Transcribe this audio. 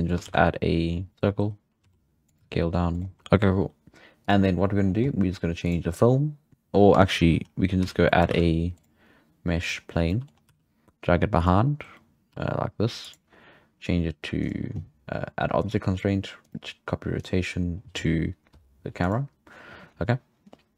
and just add a circle, scale down. Okay, cool. And then what we're going to do, we're just going to change the film, or actually we can just go add a mesh plane, drag it behind like this, change it to add object constraint, copy rotation to the camera. Okay,